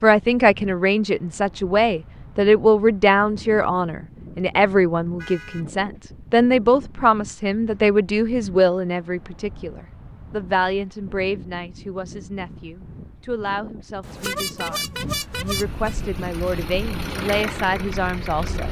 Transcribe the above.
for I think I can arrange it in such a way that it will redound to your honor, and everyone will give consent." Then they both promised him that they would do his will in every particular. The valiant and brave knight, who was his nephew, to allow himself to be disarmed, and he requested my Lord Yvain to lay aside his arms also.